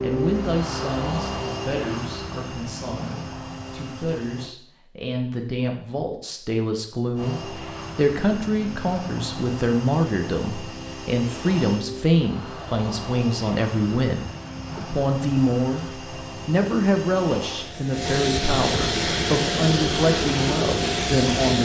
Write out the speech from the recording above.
And when thy sons' fetters are consigned to fetters, and the damp vault's dayless gloom their country conquers with their martyrdom, and freedom's fame finds wings on every wind, upon thee more never have relish in the fairy power of unreflecting love than on